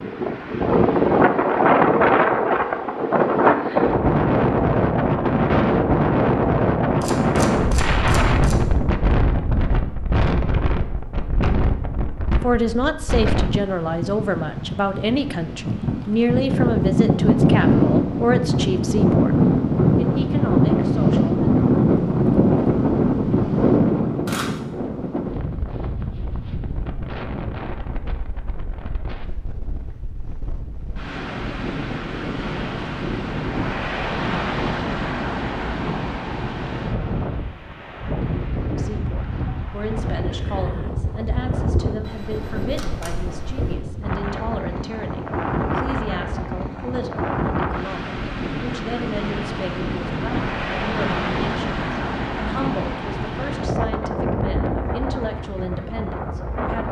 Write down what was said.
For it is not safe to generalize overmuch about any country, merely from a visit to its capital or its chief seaport. In economic, social, or in Spanish colonies, and access to them had been forbidden by mischievous and intolerant tyranny, ecclesiastical, political, and economic, which then rendered Spain most bound by European nations. Humboldt was the first scientific man of intellectual independence who had